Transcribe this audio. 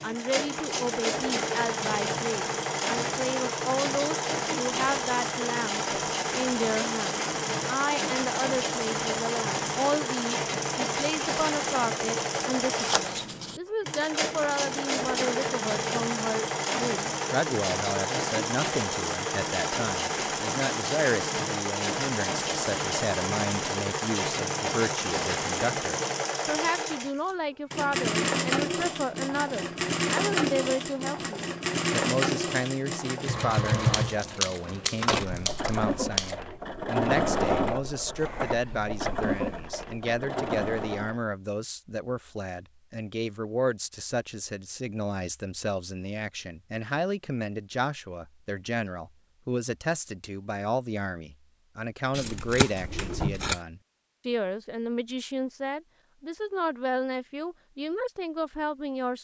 unready to obey each as by grace, unafraid of all those who have that lamp in their hands. I and the other slaves were the lamp. All these he placed upon a carpet and disappeared. This was done before Aladdin's mother recovered from her swoon. Raguel, however, said nothing to her at that time. He was not desirous to be any hindrance to such as had a mind to make use of the virtue of their conductor. Perhaps you do not like your father and would prefer another. I will endeavor to help you. But Moses kindly received his father-in-law Jethro when he came to him to Mount Sinai. And the next day Moses stripped the dead bodies of their enemies, and gathered together the armor of those that were fled, and gave rewards to such as had signalized themselves in the action, and highly commended Joshua, their general, who was attested to by all the army, on account of the great actions he had done. Tears, and the magician said, "This is not well, nephew. You must think of helping your